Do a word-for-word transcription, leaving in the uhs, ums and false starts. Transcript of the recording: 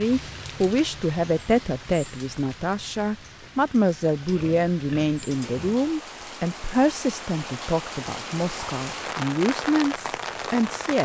who wished to have a tête-à-tête with Natasha, Mademoiselle Bourienne remained in the room and persistently talked about Moscow amusements and theater.